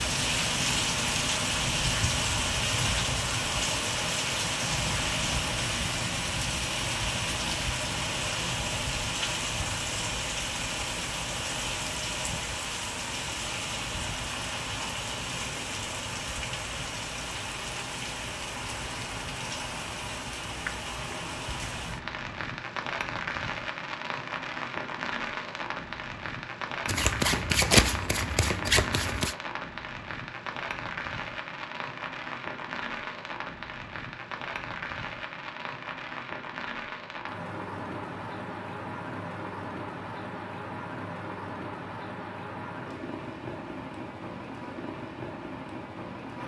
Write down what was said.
(no speech)